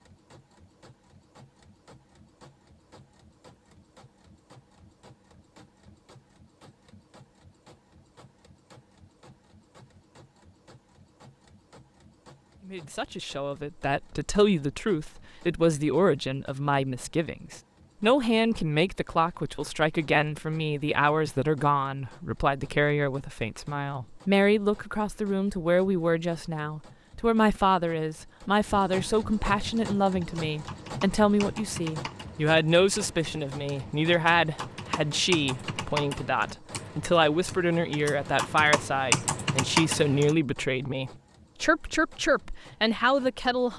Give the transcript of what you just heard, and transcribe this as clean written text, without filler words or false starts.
He made such a show of it that, to tell you the truth, it was the origin of my misgivings. "No hand can make the clock which will strike again for me the hours that are gone," replied the carrier with a faint smile. "Mary, look across the room to where we were just now, to where my father is, my father so compassionate and loving to me, and tell me what you see." "You had no suspicion of me, neither had she," pointing to Dot, "until I whispered in her ear at that fireside, and she so nearly betrayed me." Chirp, chirp, chirp, and how the kettle